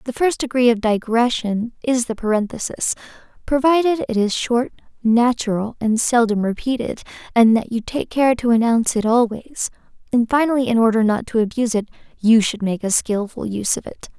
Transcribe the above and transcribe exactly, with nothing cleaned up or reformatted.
The first degree of digression is the parenthesis, provided it is short, natural, and seldom repeated, and that you take care to announce it always. And finally, in order not to abuse it, you should make a skillful use of it.